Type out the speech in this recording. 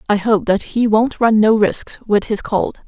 I hope that he won't run no risks with his cold.